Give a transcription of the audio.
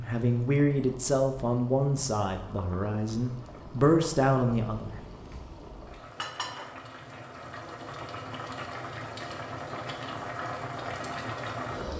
having wearied itself on one side of the horizon, burst out on the other.